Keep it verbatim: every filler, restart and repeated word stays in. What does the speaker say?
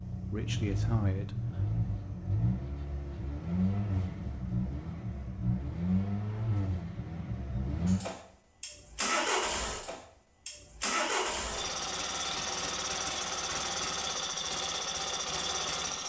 richly attired.